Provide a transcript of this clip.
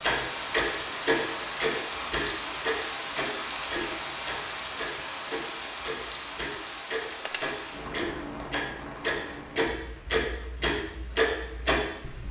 (no speech)